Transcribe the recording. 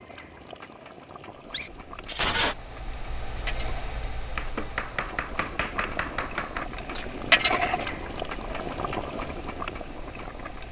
(no speech)